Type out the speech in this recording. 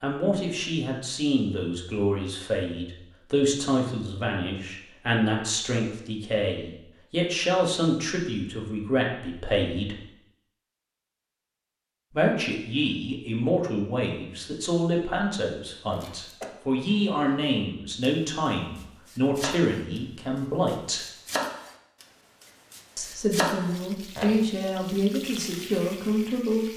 And what if she had seen those glories fade, those titles vanish, and that strength decay? Yet shall some tribute of regret be paid? Vouch it ye, immortal waves, that's all Lepanto's fight, for ye are names no time nor tyranny can blight. C'est devenu, et j'ai oublié de que c'est comfortable.